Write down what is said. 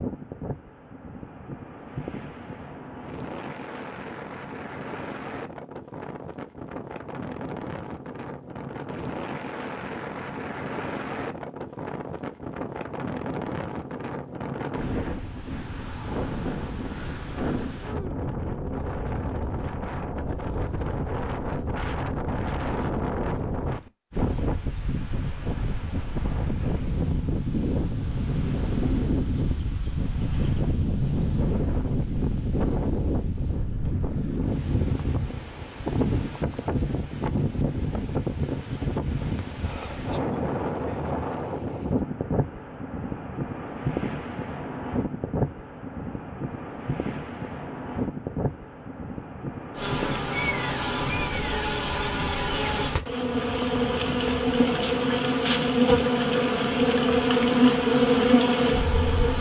(no speech)